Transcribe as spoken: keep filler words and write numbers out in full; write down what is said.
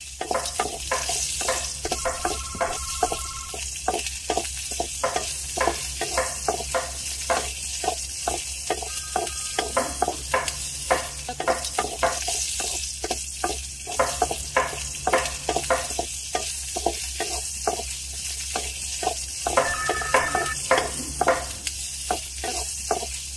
(no speech)